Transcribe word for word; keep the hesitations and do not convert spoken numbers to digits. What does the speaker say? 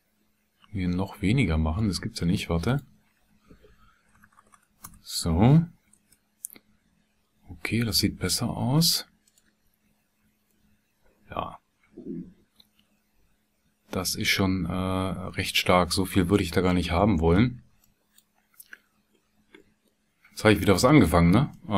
hier noch weniger machen. Das gibt's ja nicht. Warte. So. Okay, das sieht besser aus. Ja. Das ist schon äh, recht stark. So viel würde ich da gar nicht haben wollen. Jetzt habe ich wieder was angefangen, ne?